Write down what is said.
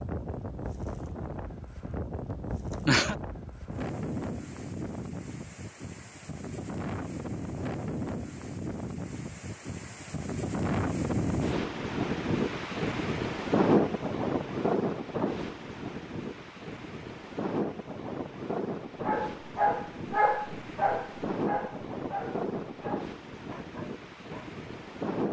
(no speech)